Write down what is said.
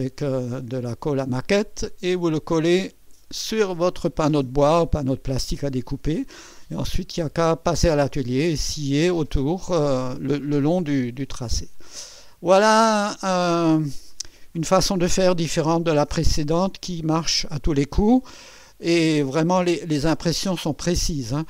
avec de la colle à maquette et vous le collez sur votre panneau de bois ou panneau de plastique à découper. Et ensuite, il n'y a qu'à passer à l'atelier et scier autour le long du tracé. Voilà une façon de faire différente de la précédente qui marche à tous les coups. Et vraiment, les impressions sont précises, hein.